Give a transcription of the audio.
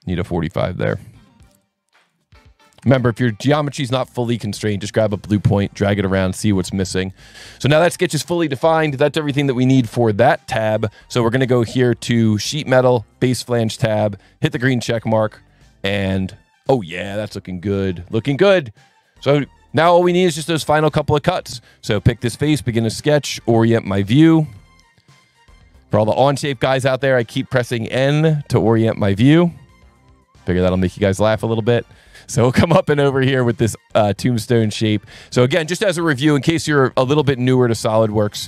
Need a 45 there. Remember, if your geometry is not fully constrained, just grab a blue point, drag it around, see what's missing. So now that sketch is fully defined. That's everything that we need for that tab. So we're going to go here to sheet metal, base flange tab, hit the green check mark, and oh yeah, that's looking good. Looking good. So now all we need is just those final couple of cuts. So pick this face, begin a sketch, orient my view. For all the Onshape guys out there, I keep pressing N to orient my view. Figure that'll make you guys laugh a little bit. So we'll come up and over here with this tombstone shape. So again, just as a review, in case you're a little bit newer to SolidWorks,